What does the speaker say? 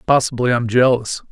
Possibly I'm jealous.